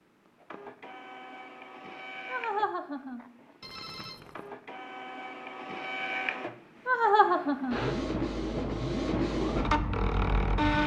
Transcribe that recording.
(no speech)